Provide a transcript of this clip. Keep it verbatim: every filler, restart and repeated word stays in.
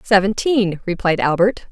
Seventeen, replied Albert.